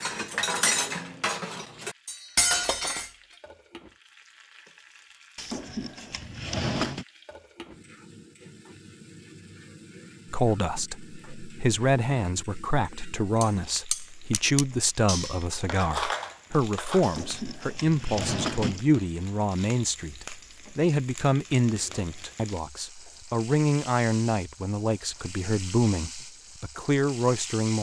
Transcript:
Coal dust. His red hands were cracked to rawness. He chewed the stub of a cigar. Her reforms, her impulses toward beauty in raw Main Street, they had become indistinct sidewalks, a ringing iron night when the lakes could be heard booming, a clear roistering morning.